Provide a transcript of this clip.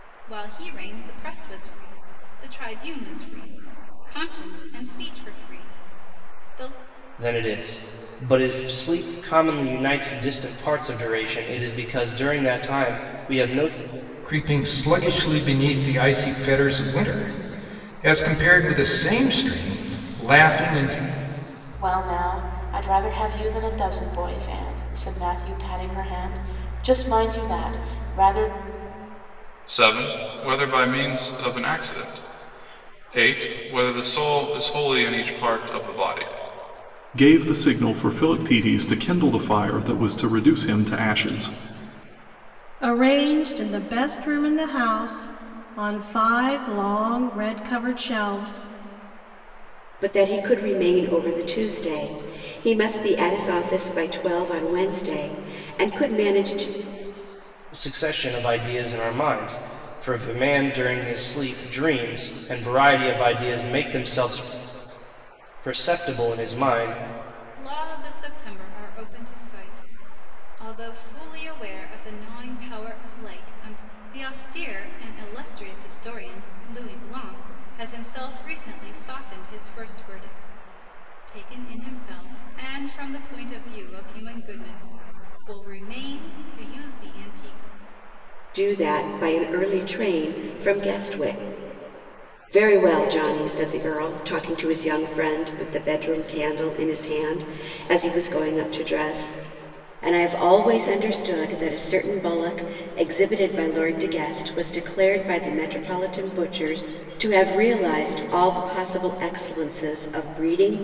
While he reigned, the press was free, the tribune was free, conscience and speech were free. Then it is. But if sleep commonly unites the distant parts of duration, it is because during that time we have no creeping sluggishly beneath the icy fetters of winter, as compared with the same stream, laughing and... Well now, I'd rather have you than a dozen boys, Anne, said Matthew, patting her hand. Just mind you that, rather... 7. Whether by means of an accident. 8. Whether the soul is wholly in each part of the body. Gave the signal for Philoctetes to kindle the fire that was to reduce him to ashes. Arranged in the best room in the house, on 5 long red-covered shelves. But that he could remain over the Tuesday, he must be at his office by 12 on Wednesday, and could manage to... Succession of ideas in our minds, for if a man during his sleep dreams, and variety of ideas make themselves perceptible in his mind. Laws of September are open to sight, although fully aware of the gnawing power of light. The austere and illustrious historian, Louis Blanc, has himself recently softened his first verdict, taken in himself, and from the point of view of human goodness, will remain to use the antique. Do that by an early train from Guestwick. Very well, Johnny, said the Earl, talking to his young friend with the bedroom candle in his hand as he was going up to dress. And I have always understood that a certain bullock exhibited by Lord de Guest was declared by the metropolitan butchers to have realized all the possible excellences of breeding,